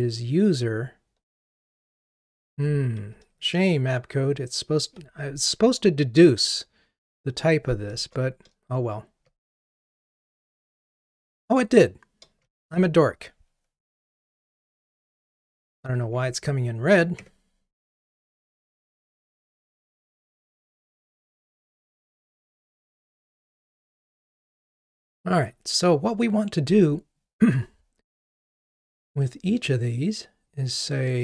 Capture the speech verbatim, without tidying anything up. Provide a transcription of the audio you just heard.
is user. Hmm. Shame, app code. It's supposed to, it's supposed to deduce the type of this, but oh well. Oh, it did. I'm a dork. I don't know why it's coming in red. All right, so what we want to do with each of these is say